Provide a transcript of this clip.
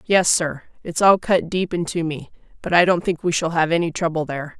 Yes, sir. It's all cut deep into me, but I don't think we shall have any trouble there.